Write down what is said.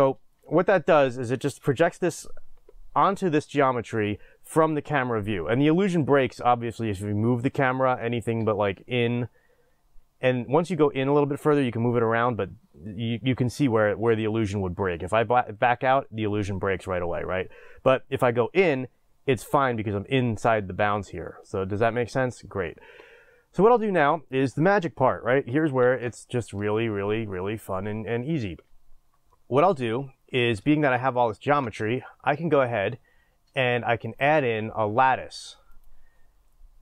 So what that does is it just projects this onto this geometry from the camera view. And the illusion breaks, obviously, if you move the camera, anything but like in. And once you go in a little bit further, you can move it around, but you can see where the illusion would break. If I back out, the illusion breaks right away, right? But if I go in, it's fine because I'm inside the bounds here. So does that make sense? Great. So what I'll do now is the magic part, right? Here's where it's just really, really, really fun and easy. What I'll do is, being that I have all this geometry, I can go ahead and I can add in a lattice.